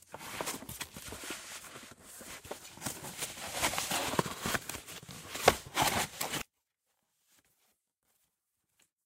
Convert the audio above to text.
(no speech)